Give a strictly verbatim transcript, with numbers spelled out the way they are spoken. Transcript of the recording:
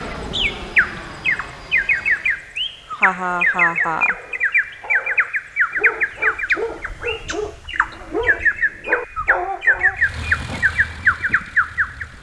Ha ha ha ha.